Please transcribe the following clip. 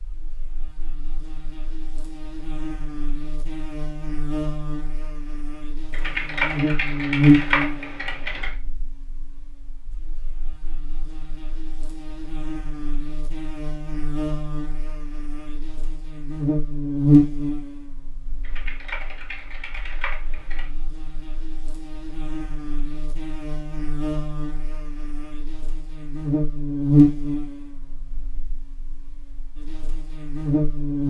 (no speech)